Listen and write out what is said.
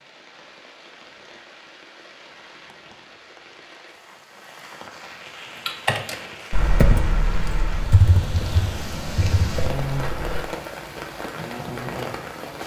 (no speech)